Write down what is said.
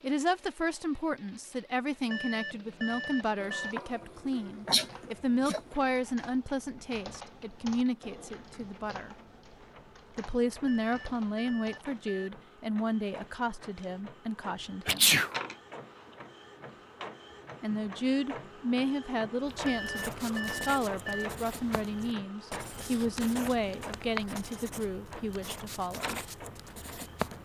It is of the first importance that everything connected with milk and butter should be kept clean. If the milk acquires an unpleasant taste, it communicates it to the butter. The policeman thereupon lay in wait for Jude, and one day accosted him and cautioned him. And though Jude may have had little chance of becoming a scholar by these rough and ready means, he was in the way of getting into the groove he wished to follow.